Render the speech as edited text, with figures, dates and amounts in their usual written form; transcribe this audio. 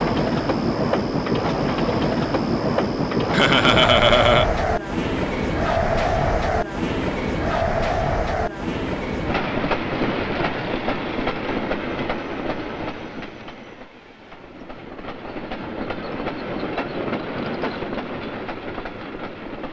(no speech)